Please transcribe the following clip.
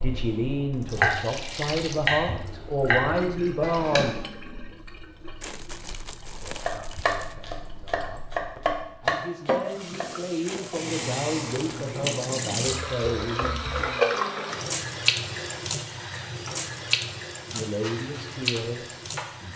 Did she lean to the soft side of the heart, or wisely born? And his men he slain from the down gate of her barbaric foes. Melodious tears